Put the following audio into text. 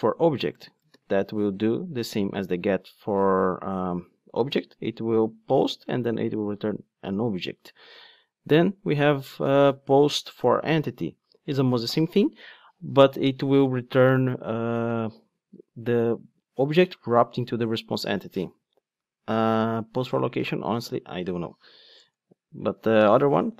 for object, that will do the same as the get for object. It will post and then it will return an object. Then we have post for entity. It's almost the same thing, but it will return the object wrapped into the response entity. Post for location, honestly, I don't know. But the other one,